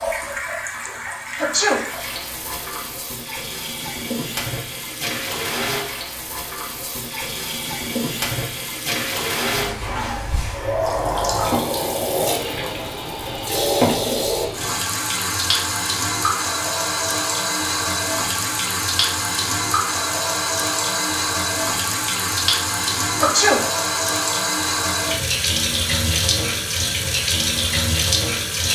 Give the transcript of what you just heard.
Achoo! Achoo!